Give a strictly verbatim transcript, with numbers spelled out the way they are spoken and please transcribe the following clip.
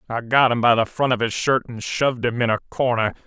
I got him by the front of his shirt and shoved him in a corner.